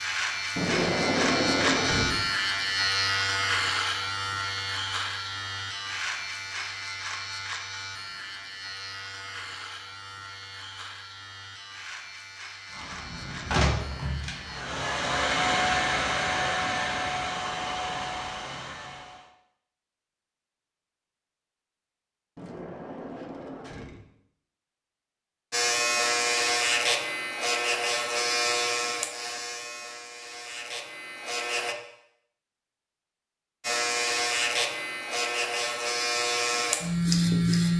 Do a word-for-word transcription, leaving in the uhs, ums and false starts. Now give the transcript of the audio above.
(no speech)